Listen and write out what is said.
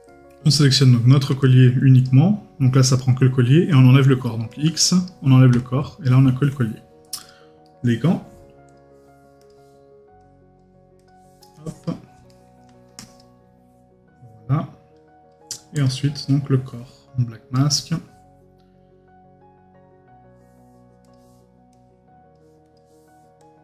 On sélectionne donc notre collier uniquement, donc là ça prend que le collier, et on enlève le corps. Donc X, on enlève le corps, et là on n'a que le collier. Les gants. Hop. Voilà. Et ensuite donc le corps. Black Mask.